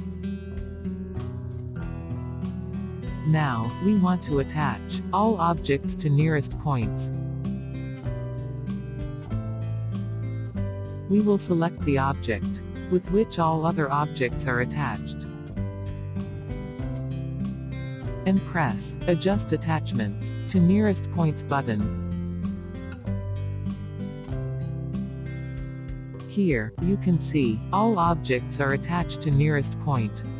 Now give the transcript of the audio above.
Now, we want to attach all objects to nearest points. We will select the object with which all other objects are attached, and press Adjust Attachments to Nearest Points button. Here, you can see all objects are attached to nearest point.